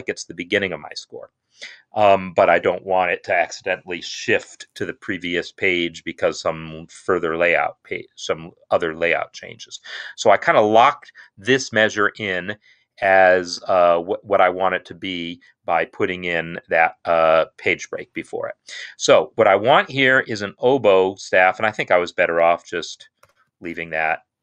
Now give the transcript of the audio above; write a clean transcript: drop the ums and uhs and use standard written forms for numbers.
it's the beginning of my score. But I don't want it to accidentally shift to the previous page because some other layout changes. So I kind of locked this measure in as what I want it to be by putting in that page break before it. So what I want here is an oboe staff, and I think I was better off just leaving that